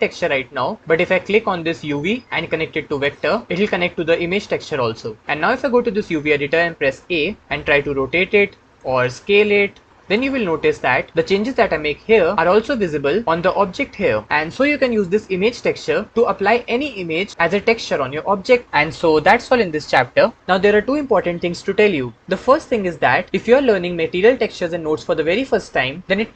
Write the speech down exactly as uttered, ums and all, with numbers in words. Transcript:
texture right now, but if I click on this U V and connect it to vector, it will connect to the image texture also. And now if I go to this U V editor and press A and try to rotate it or scale it, then you will notice that the changes that I make here are also visible on the object here. And so you can use this image texture to apply any image as a texture on your object. And so that's all in this chapter. Now there are two important things to tell you. The first thing is that if you are learning material textures and nodes for the very first time, then it